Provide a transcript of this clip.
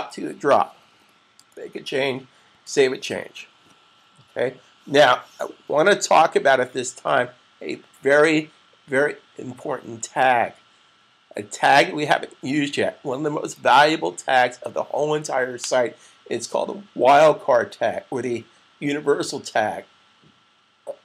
to the drop. Make a change, save a change. Okay. Now, I want to talk about at this time a very, very important tag. A tag we haven't used yet. One of the most valuable tags of the whole entire site. It's called the wildcard tag or the universal tag.